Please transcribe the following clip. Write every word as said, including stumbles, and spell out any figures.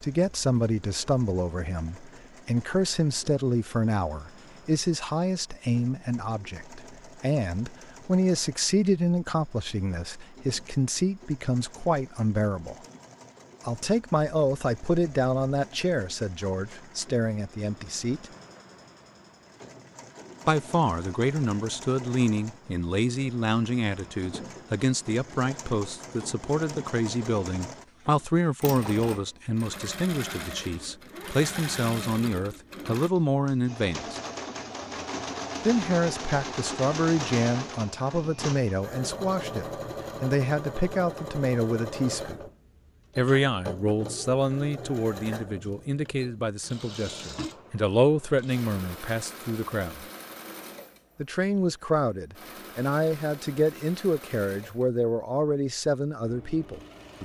To get somebody to stumble over him and curse him steadily for an hour is his highest aim and object, and when he has succeeded in accomplishing this, his conceit becomes quite unbearable. "I'll take my oath I put it down on that chair," said George, staring at the empty seat. By far the greater number stood leaning in lazy, lounging attitudes against the upright posts that supported the crazy building, while three or four of the oldest and most distinguished of the chiefs placed themselves on the earth a little more in advance. Then Harris packed the strawberry jam on top of a tomato and squashed it, and they had to pick out the tomato with a teaspoon. Every eye rolled sullenly toward the individual indicated by the simple gesture, and a low, threatening murmur passed through the crowd. The train was crowded, and I had to get into a carriage where there were already seven other people.